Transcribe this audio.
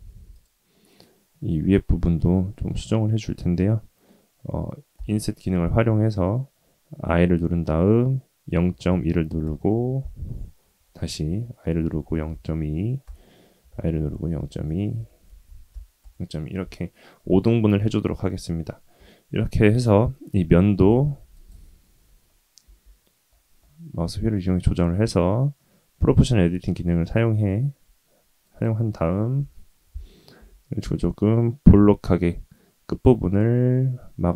이 위에 부분도 좀 수정을 해줄 텐데요. 인셋 기능을 활용해서 I를 누른 다음 0.2를 누르고 다시 I를 누르고 0.2, I를 누르고 0.2, 0.2 이렇게 5등분을 해주도록 하겠습니다. 이렇게 해서 이 면도 마우스 휠을 이용해 조정을 해서 프로포셔널 에디팅 기능을 사용한 다음 조금 볼록하게 끝부분을